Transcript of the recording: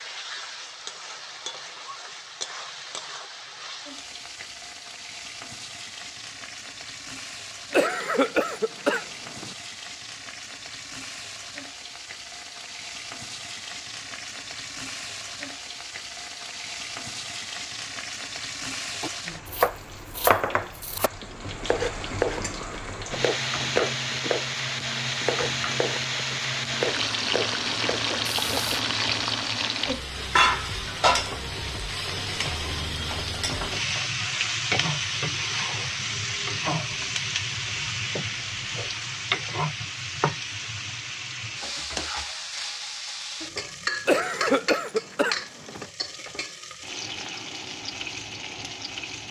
(no speech)